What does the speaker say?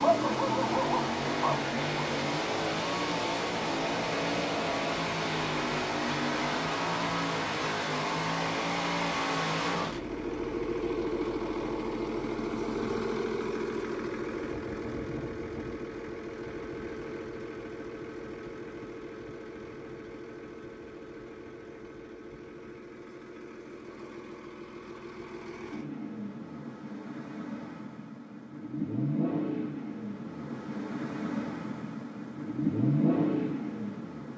(no speech)